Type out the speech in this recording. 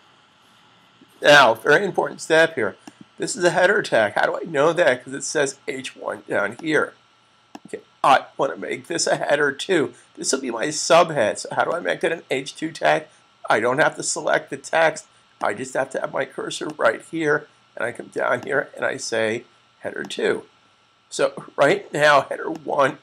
Now, very important step here. This is a header tag. How do I know that? Because it says H1 down here. Okay, I want to make this a header too. This will be my subhead. So how do I make that an H2 tag? I don't have to select the text. I just have to have my cursor right here, and I come down here and I say header 2. So right now, header 1